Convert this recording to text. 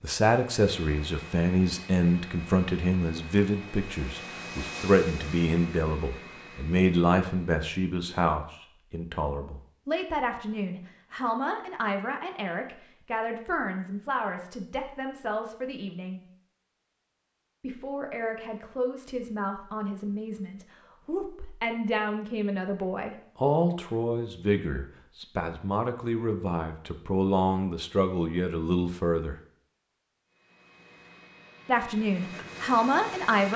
The sad accessories of Fanny's end confronted him as vivid pictures which threatened to be indelible, and made life in Bathsheba's house intolerable. Late that afternoon Helma and Ivra and Eric gathered ferns and flowers to deck themselves for the evening. Before Eric had closed his mouth on his amazement, whoop, and down came another boy. All Troy's vigor spasmodically revived to prolong the struggle yet a little further. That afternoon Helma and Ivra